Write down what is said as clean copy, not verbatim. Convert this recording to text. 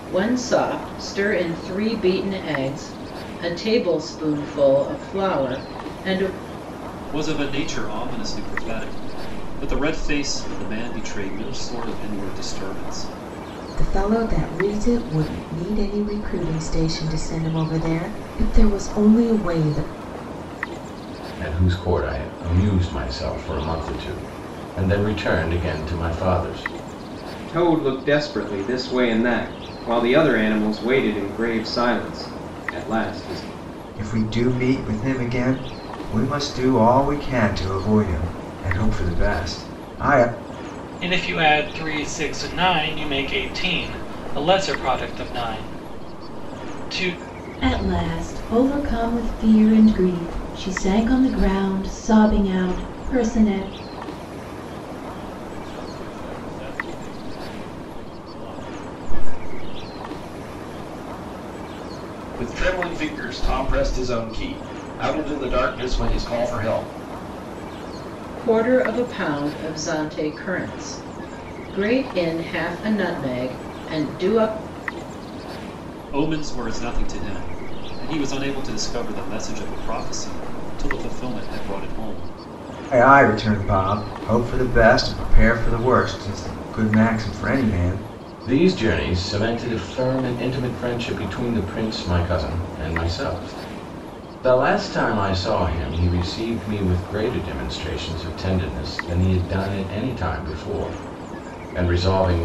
When soft, stir in 3 beaten eggs, a tablespoonful of flour, and was of a nature ominously prophetic, but the red face of the man betrayed no sort of inward disturbance. The fellow that reads it wouldn't need any recruiting station to send him over there if there was only a way that... At whose court I amused myself for a month or 2, and then returned again to my father's. Toad looked desperately this way and that, while the other animals waited in grave silence. At last, if we do meet with him again, we must do all we can to avoid him, and hope for the best. And if you add 3, 6, and 9, you make 18, a lesser product of 9. 2. At last, overcome with fear and grief, she sank on the ground, sobbing out, Percinet. With trembling fingers, Tom pressed his own key, out into the darkness went his call for help. 1/4 pound of Zante currants. Grate in half a nutmeg and do up. Omens were as nothing to him, and he was unable to discover the message of a prophecy till the fulfillment had brought it home. Aye, returned Bob. Hope for the best and prepare for the worst is a good maxim for any man. These journeys cemented a firm and intimate friendship between the prince, my cousin, and myself. The last time I saw him, he received me with greater demonstrations of tenderness than he had done at any time before, and resolving